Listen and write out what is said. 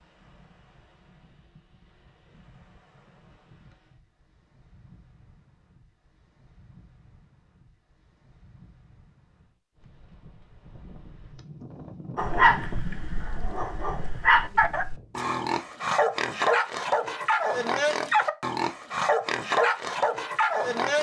(no speech)